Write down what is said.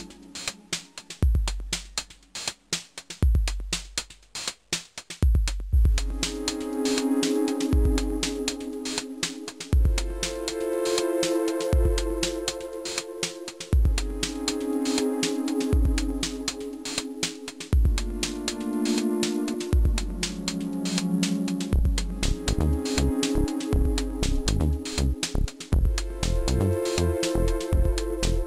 (no speech)